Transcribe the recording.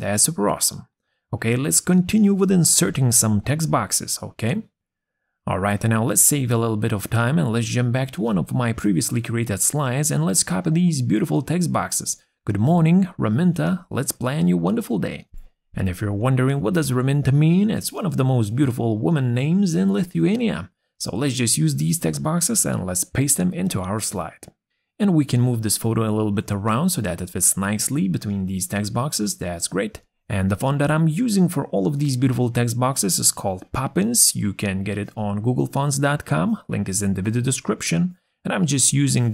That's super awesome. Okay, let's continue with inserting some text boxes, okay? Alright, and now let's save a little bit of time and let's jump back to one of my previously created slides and let's copy these beautiful text boxes. Good morning, Raminta, let's plan your wonderful day. And if you're wondering what does Raminta mean, it's one of the most beautiful woman names in Lithuania. So let's just use these text boxes and let's paste them into our slide. And we can move this photo a little bit around so that it fits nicely between these text boxes, that's great. And the font that I'm using for all of these beautiful text boxes is called Poppins. You can get it on googlefonts.com, link is in the video description. And I'm just using